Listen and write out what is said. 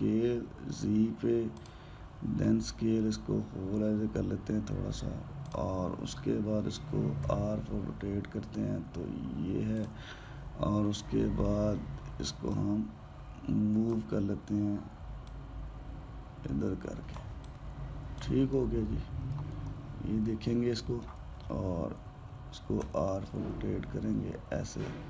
Scale जी पे, then scale इसको whole ऐसे कर लेते हैं थोड़ा सा, और उसके बाद इसको आर पर रोटेट करते हैं तो ये है, और उसके बाद इसको हम मूव कर लेते हैं इधर करके, ठीक हो गया जी। ये देखेंगे इसको, और इसको आर पर रोटेट करेंगे ऐसे।